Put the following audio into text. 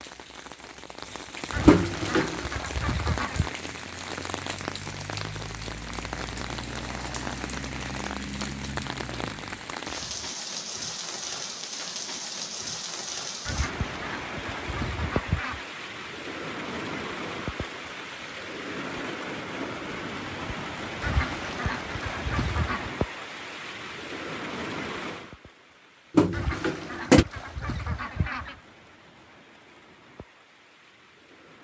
(no speech)